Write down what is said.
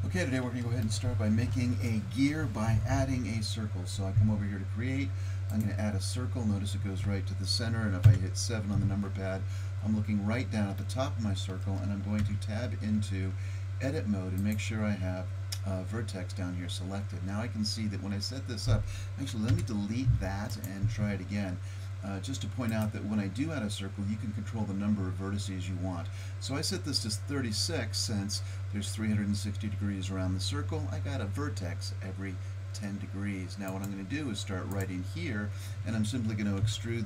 Okay, today we're going to go ahead and start by making a gear by adding a circle. So I come over here to create, I'm going to add a circle. Notice it goes right to the center, and if I hit 7 on the number pad, I'm looking right down at the top of my circle, and I'm going to tab into edit mode and make sure I have vertex down here selected. Now I can see that when I set this up, actually let me delete that and try it again. Just to point out that when I do add a circle, you can control the number of vertices you want. So I set this to 36 since there's 360 degrees around the circle. I got a vertex every 10 degrees. Now what I'm going to do is start right in here, and I'm simply going to extrude